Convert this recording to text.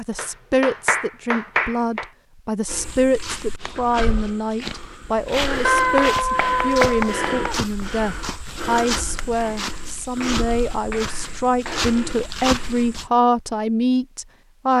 by the spirits that drink blood, by the spirits that cry in the night, by all the spirits of fury, misfortune and death, I swear some day I will strike into every heart I meet.